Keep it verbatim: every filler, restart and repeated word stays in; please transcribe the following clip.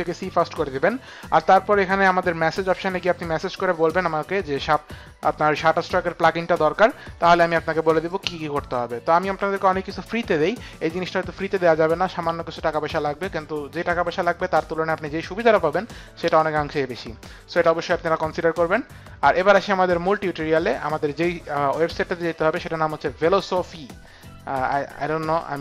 থেকে C first করে দিবেন। আর তারপর এখানে আমাদের মেসেজ অপশানে গিয়ে আপনি মেসেজ করে বলবেন আমাকে যে সাপ আপনার শাটারস্টকের প্লাগইনটা দরকার, তাহলে আমি আপনাকে বলে দেবো কী কী করতে হবে। তো আমি আপনাদেরকে অনেক কিছু ফ্রিতে দেই, এই জিনিসটা হয়তো ফ্রিতে দেওয়া যাবে না, সামান্য কিছু টাকা পয়সা লাগবে, কিন্তু যে টাকা পয়সা লাগবে তার তুলনায় আপনি যে সুবিধাটা পাবেন সেটা অনেকাংশেই বেশি। সো এটা অবশ্যই আপনারা কনসিডার করবেন। আর এবার আসি আমাদের মূল টিউটোরিয়ালে। আমাদের যেই ওয়েবসাইটটাতে যেতে হবে সেটার নাম হচ্ছে ভেলোসোফি। I don't know